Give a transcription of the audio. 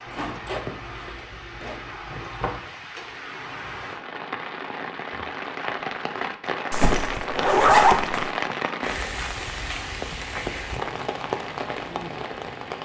(no speech)